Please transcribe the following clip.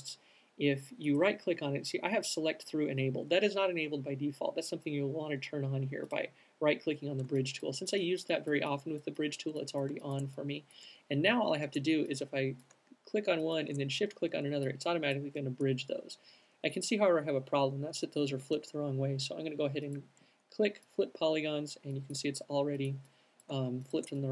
if you right-click on it, see I have Select Through enabled. That is not enabled by default. That's something you'll want to turn on here by right-clicking on the Bridge tool. Since I use that very often with the Bridge tool, it's already on for me. And now all I have to do is if I click on one and then shift-click on another, it's automatically going to bridge those. I can see, however, I have a problem. That's that those are flipped the wrong way. So I'm going to go ahead and click Flip Polygons, and you can see it's already flipped in the